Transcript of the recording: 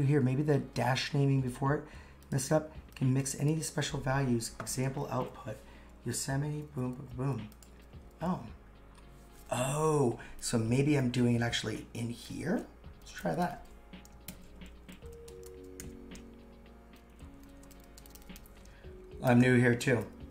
Here, maybe the dash naming before it messed up. You can mix any of these special values. Example output. Yosemite, boom, boom, boom. Oh, so maybe I'm doing it actually in here. Let's try that. I'm new here too.